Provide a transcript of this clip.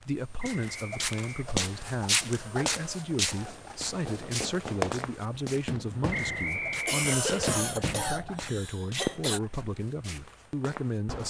The opponents of the plan proposed have, with great assiduity, cited and circulated the observations of Montesquieu on the necessity of contracted territory for a republican government, who recommends a